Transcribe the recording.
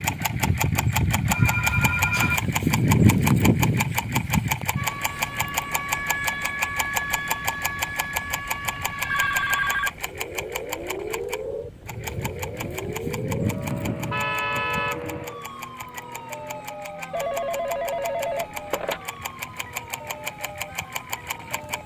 (no speech)